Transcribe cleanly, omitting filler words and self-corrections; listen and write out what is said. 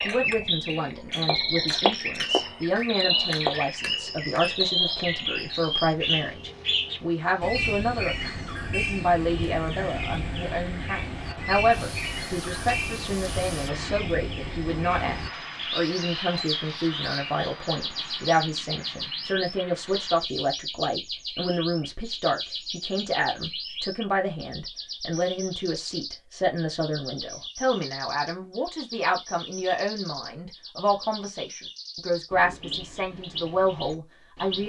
He went with him to London, and, with his influence, the young man obtained the license of the Archbishop of Canterbury for a private marriage. We have also another account, written by Lady Arabella on her own hand. However, his respect for Sir Nathaniel was so great that he would not act, or even come to a conclusion on a vital point, without his sanction. Sir Nathaniel switched off the electric light, and when the room was pitch dark, he came to Adam, took him by the hand, and led him to a seat set in the southern window. Tell me now, Adam, what is the outcome in your own mind of our conversation? Gro's grasp as he sank into the well hole, I